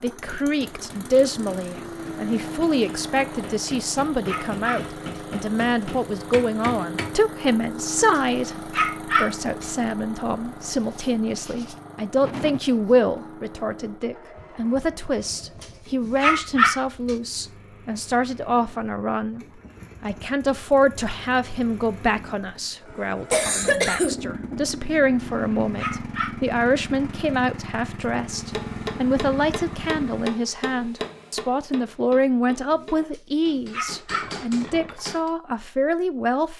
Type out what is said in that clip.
It creaked dismally, and he fully expected to see somebody come out and demand what was going on. "To him inside!" burst out Sam and Tom simultaneously. "I don't think you will," retorted Dick, and with a twist, he wrenched himself loose and started off on a run. "I can't afford to have him go back on us," growled Arnold Baxter. Disappearing for a moment, the Irishman came out half-dressed, and with a lighted candle in his hand. The spot in the flooring went up with ease, and Dick saw a fairly well